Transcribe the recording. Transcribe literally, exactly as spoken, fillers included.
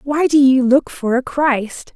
Why do you look for a Christ?